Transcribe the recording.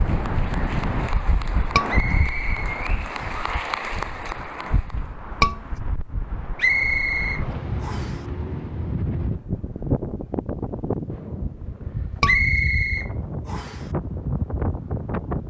(no speech)